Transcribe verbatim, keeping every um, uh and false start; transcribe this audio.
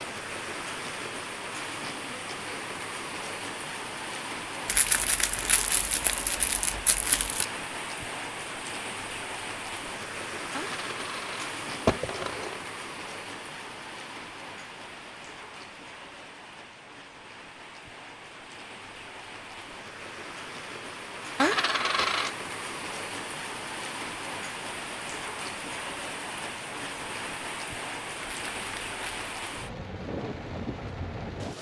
(no speech)